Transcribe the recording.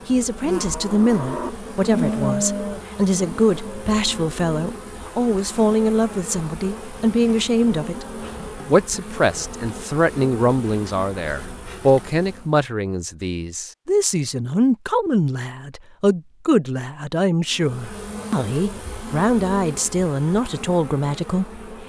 He is apprenticed to the miller, whatever it was, and is a good, bashful fellow, always falling in love with somebody and being ashamed of it. What suppressed and threatening rumblings are there? Volcanic mutterings these. This is an uncommon lad, a good lad, I'm sure. Ollie, round-eyed still and not at all grammatical.